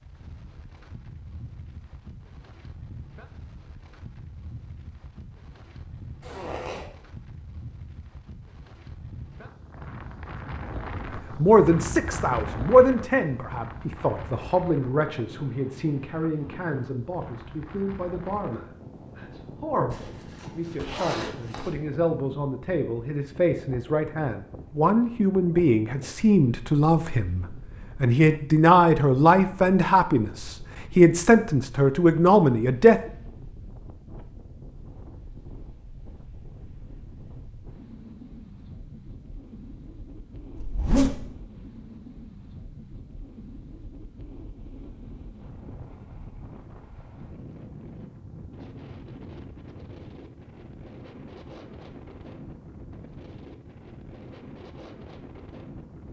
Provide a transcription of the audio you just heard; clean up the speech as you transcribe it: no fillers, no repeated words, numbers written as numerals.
More than 6,000, more than 10 perhaps, he thought, the hobbling wretches whom he had seen carrying cans and bottles to be cleaned by the barman. That's horrible. Mitya shuddered and, putting his elbows on the table, hid his face in his right hand. One human being had seemed to love him, and he had denied her life and happiness. He had sentenced her to ignominy, a death.